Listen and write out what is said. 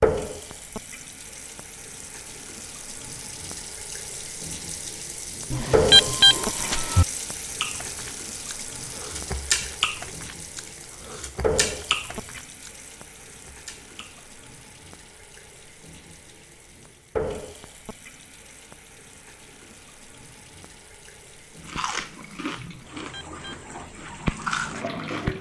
(no speech)